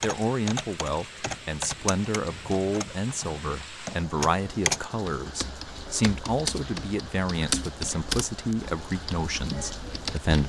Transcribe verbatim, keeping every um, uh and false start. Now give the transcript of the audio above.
Their oriental wealth and splendor of gold and silver and variety of colors seemed also to be at variance with the simplicity of Greek notions, defend